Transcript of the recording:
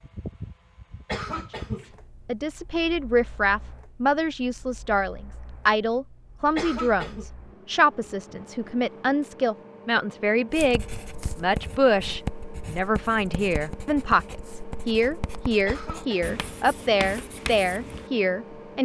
A dissipated riffraff, mother's useless darlings, idle, clumsy drones, shop assistants who commit unskillful. Mountain's very big, much bush, never find here. Even pockets, here, here, here, up there, here, and